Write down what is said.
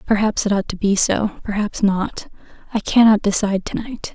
Perhaps it ought to be so, perhaps not. I cannot decide tonight.